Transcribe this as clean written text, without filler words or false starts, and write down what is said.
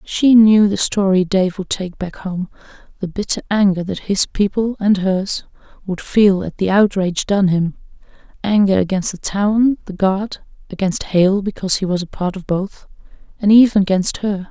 She knew the story Dave would take back home, the bitter anger that his people and hers would feel at the outrage done him. Anger against the town, the guard, against Hale because he was a part of both, and even against her.